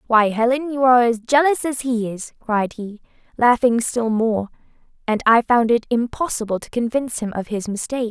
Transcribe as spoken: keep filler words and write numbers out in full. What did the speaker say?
"Why, Helen, you are as jealous as he is," cried he, laughing still more, and I found it impossible to convince him of his mistake.